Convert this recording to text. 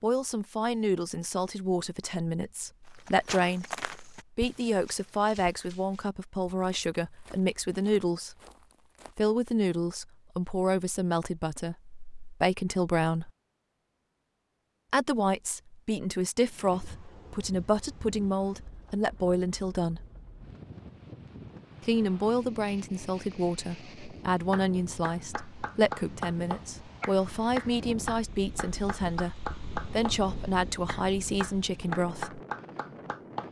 Boil some fine noodles in salted water for 10 minutes. Let drain. Beat the yolks of 5 eggs with 1 cup of pulverised sugar and mix with the noodles. Fill with the noodles and pour over some melted butter. Bake until brown. Add the whites, beaten to a stiff froth, put in a buttered pudding mould and let boil until done. Clean and boil the brains in salted water. Add 1 onion sliced. Let cook 10 minutes. Boil 5 medium-sized beets until tender. Then chop and add to a highly seasoned chicken broth.